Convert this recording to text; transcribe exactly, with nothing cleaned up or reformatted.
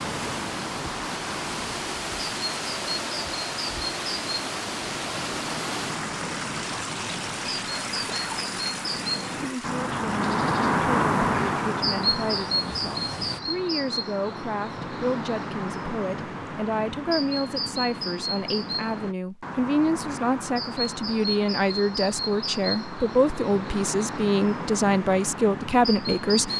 Three years ago, Kraft, Bill Judkins, a poet, and I took our meals at Cypher's on eighth avenue. Convenience was not sacrificed to beauty in either desk or chair, but both the old pieces, being designed by skilled cabinet makers,